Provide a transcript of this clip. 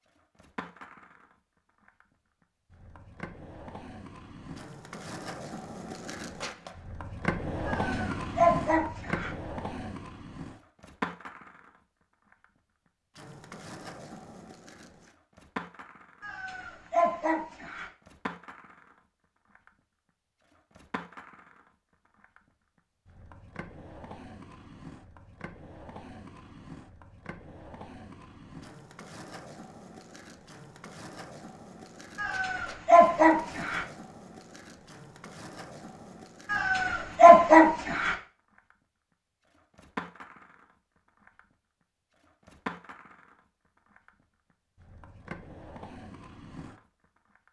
(no speech)